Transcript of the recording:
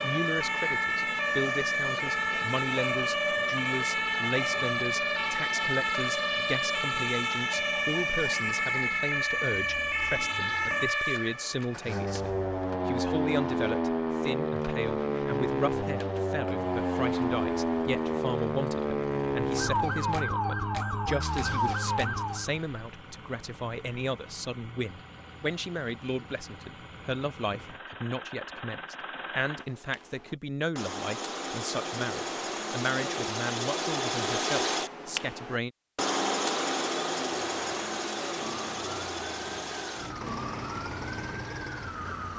Numerous creditors, bill discounters, moneylenders, jewelers, lace vendors, tax collectors, gas company agents, all persons having claims to urge, pressed him at this period simultaneously. She was wholly undeveloped, thin and pale, and with rough hair that fell over her frightened eyes, yet Farmer wanted her, and he settled his money on her, just as he would have spent the same amount to gratify any other sudden whim. When she married Lord Blessington, her love life had not yet commenced, and, in fact, there could be no love life in such a marriage with a man much older than herself, scatterbrained,